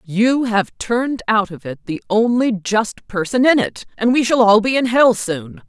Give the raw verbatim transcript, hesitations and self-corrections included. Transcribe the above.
You have turned out of it the only just person in it, and we shall all be in hell soon.